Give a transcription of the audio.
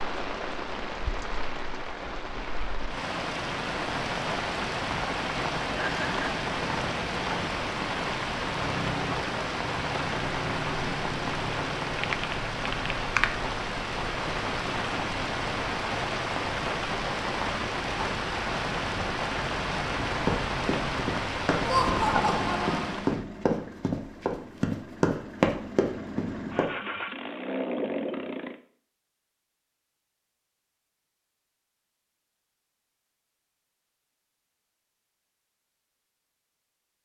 (no speech)